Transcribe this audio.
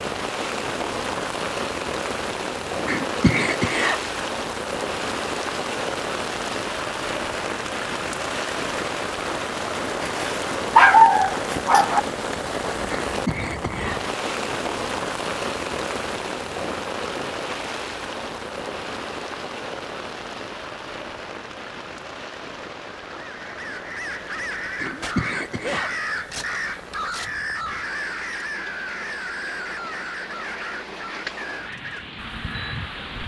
(no speech)